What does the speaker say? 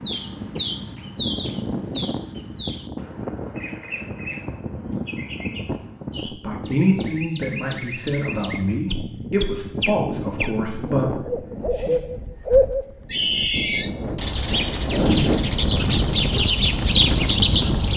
Anything that might be said about me, it was false, of course, but